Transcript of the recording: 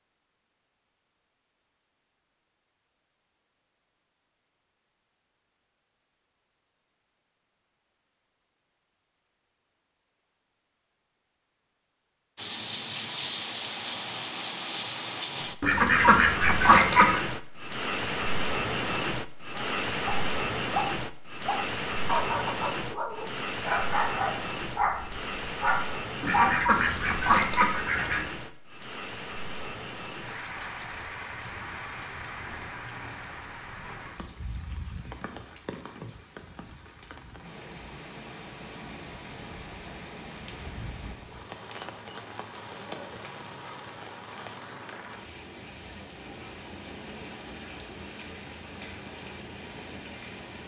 (no speech)